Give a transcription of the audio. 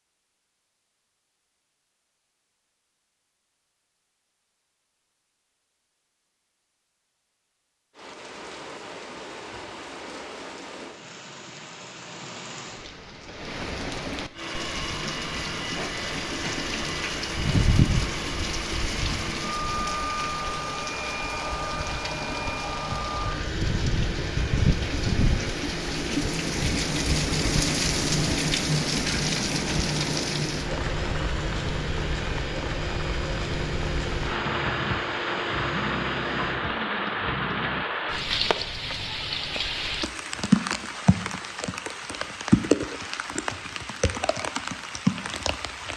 (no speech)